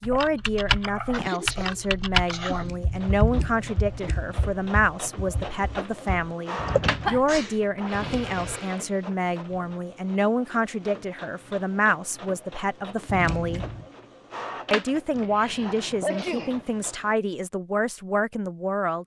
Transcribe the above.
"You're a dear and nothing else," answered Meg warmly, and no one contradicted her, for the mouse was the pet of the family. "You're a dear and nothing else," answered Meg warmly, and no one contradicted her, for the mouse was the pet of the family. "I do think washing dishes and keeping things tidy is the worst work in the world.